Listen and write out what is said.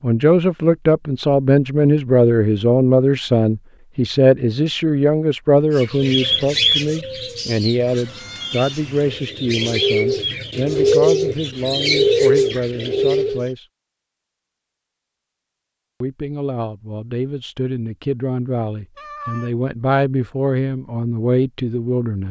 When Joseph looked up and saw Benjamin his brother, his own mother's son, he said, "Is this your youngest brother of whom you spoke to me?" And he added, "God be gracious to you, my son." Then because of his longing for his brother, he sought a place, weeping aloud, while David stood in the Kidron Valley, and they went by before him on the way to the wilderness.